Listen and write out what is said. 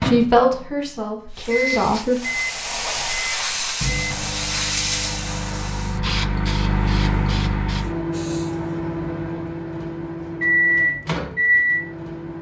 She felt herself carried off her